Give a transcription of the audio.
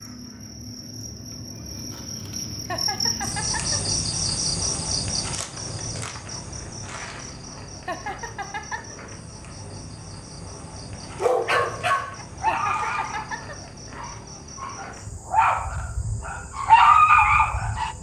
(no speech)